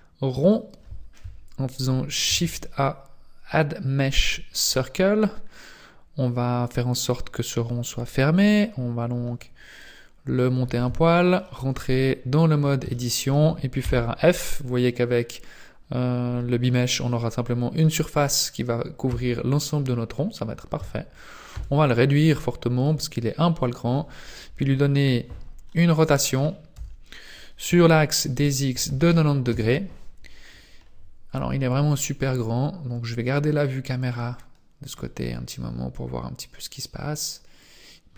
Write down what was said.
rond en faisant Shift A, Add Mesh Circle. On va faire en sorte que ce rond soit fermé. On va donc le monter un poil, rentrer dans le mode édition et puis faire un F. Vous voyez qu'avec le bimesh, on aura simplement une surface qui va couvrir l'ensemble de notre rond. Ça va être parfait. On va le réduire fortement parce qu'il est un poil grand. Puis lui donner une rotation sur l'axe des X de 90 degrés. Alors il est vraiment super grand. Donc je vais garder la vue caméra de ce côté un petit moment pour voir un petit peu ce qui se passe.